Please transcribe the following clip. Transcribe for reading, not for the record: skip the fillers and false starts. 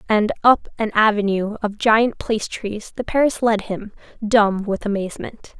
and up an avenue of giant place trees the Paris led him, dumb with amazement.